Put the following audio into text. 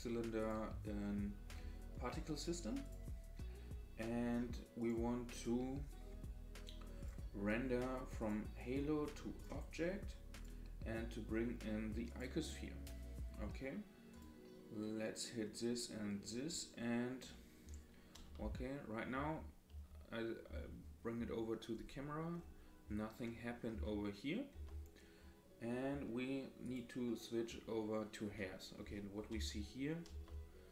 cylinder particle system, and we want to render from halo to object and to bring in the icosphere. Okay, let's hit this and this, and okay, right now I bring it over to the camera. Nothing happened over here, and we need to switch over to hairs. Okay, what we see here,